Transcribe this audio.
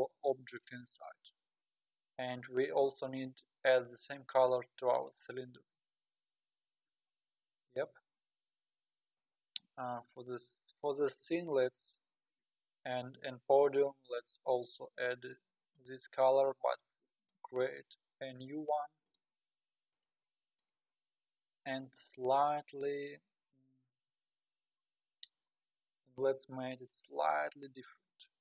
object inside. And we also need to add the same color to our cylinder. Yep. For the singlets and podium, let's also add this color, but create a new one and slightly, let's make it slightly different.